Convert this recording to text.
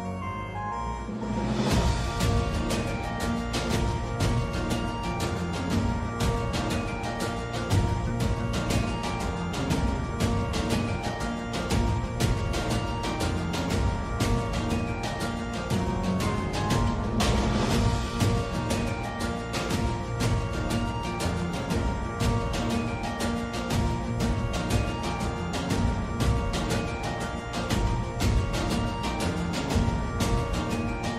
(no speech)